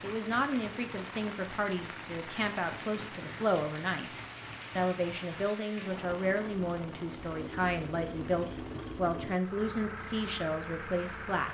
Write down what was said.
It was not an infrequent thing for parties to camp out close to the flow overnight. The elevation of buildings, which are rarely more than 2 stories high and lightly built, while translucent seashells replace glass